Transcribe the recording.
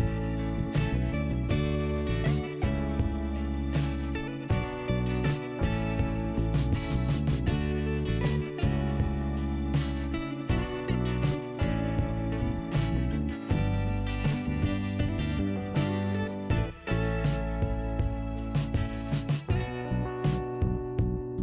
(no speech)